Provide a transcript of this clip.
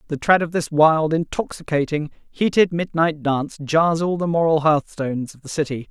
The tread of this wild, intoxicating, heated midnight dance jars all the moral hearthstones of the city.